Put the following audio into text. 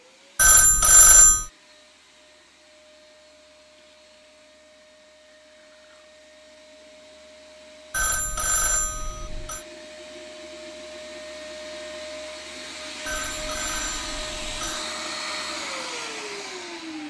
(no speech)